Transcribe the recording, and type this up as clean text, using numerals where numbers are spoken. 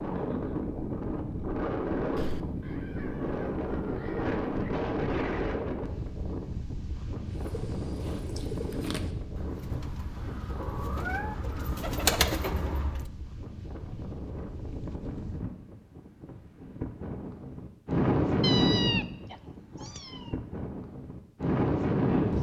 (no speech)